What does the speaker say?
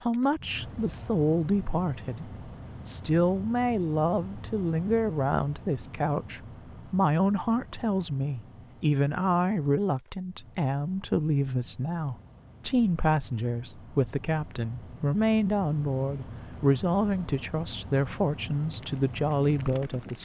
How much the soul departed still may love To linger round this couch, my own heart tells me, Even I reluctant am to leave it now. 'Teen passengers, with the captain, remained on board, Resolving to trust their fortunes to the jolly boat at the